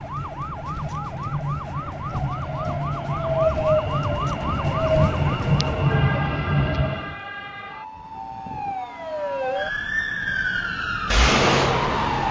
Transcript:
(no speech)